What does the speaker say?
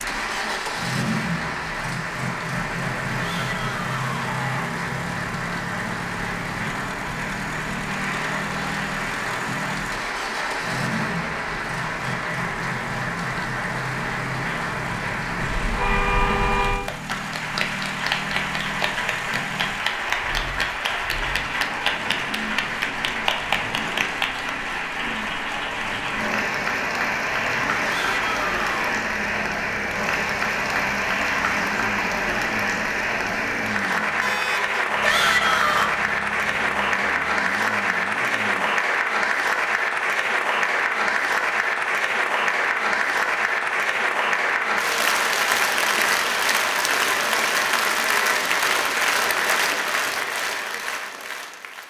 (no speech)